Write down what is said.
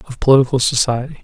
of political society.